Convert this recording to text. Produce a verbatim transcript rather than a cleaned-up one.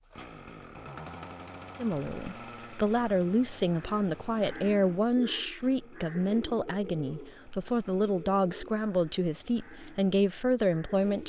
Similarly, the latter loosing upon the quiet air one shriek of mental agony before the little dog scrambled to his feet and gave further employment